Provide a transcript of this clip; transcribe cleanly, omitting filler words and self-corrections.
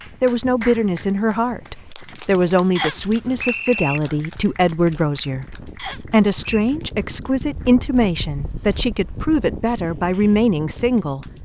There was no bitterness in her heart. There was only the sweetness of fidelity to Edward Rozier, and a strange, exquisite intimation that she could prove it better by remaining single.